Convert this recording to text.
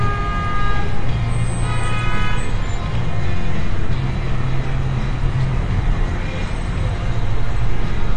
(no speech)